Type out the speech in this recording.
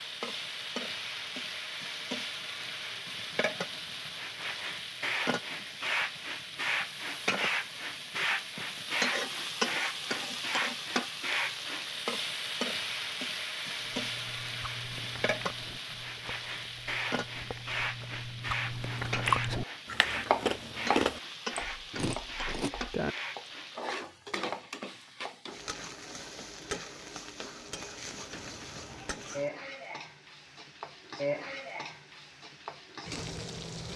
(no speech)